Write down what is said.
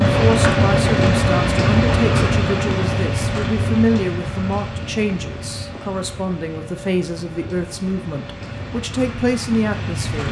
Forced by circumstance to undertake such a vigil as this, will be familiar with the marked changes corresponding with the phases of the Earth's movement, which take place in the atmosphere